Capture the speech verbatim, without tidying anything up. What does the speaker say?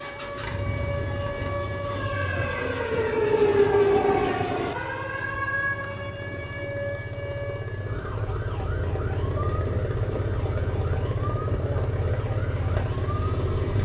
(no speech)